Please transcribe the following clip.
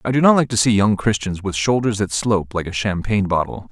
I do not like to see young Christians with shoulders that slope like a champagne bottle.